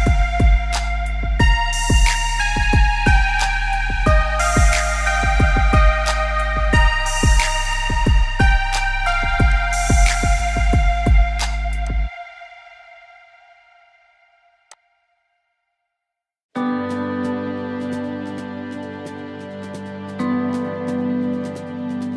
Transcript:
(no speech)